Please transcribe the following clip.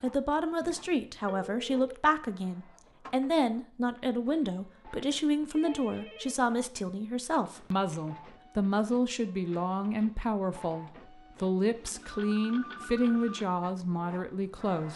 At the bottom of the street, however, she looked back again, and then, not at a window, but issuing from the door, she saw Miss Tilney herself. Muzzle. The muzzle should be long and powerful. The lips clean, fitting the jaws moderately close.